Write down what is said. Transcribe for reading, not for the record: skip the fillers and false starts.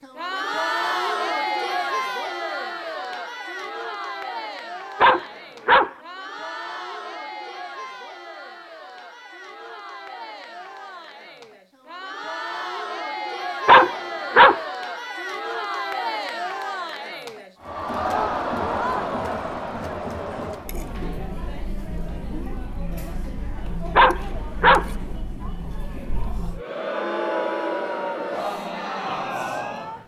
(no speech)